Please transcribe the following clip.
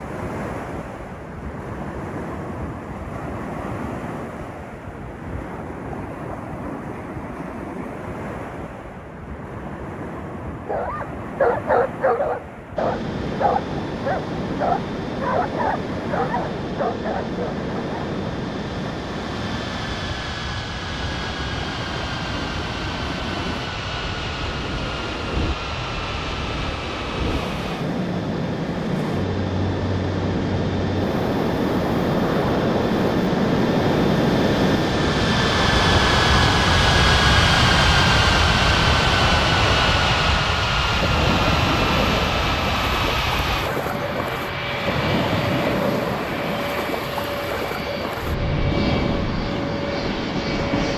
(no speech)